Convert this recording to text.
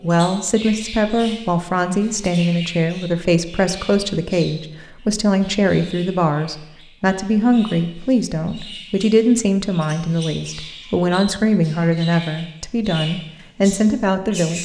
"Well," said Mrs. Pepper, while Phronsie, standing in a chair with her face pressed close to the cage, was telling Cherry through the bars not to be hungry, please don't, which he didn't seem to mind in the least, but went on screaming harder than ever, to be done, and sent about the village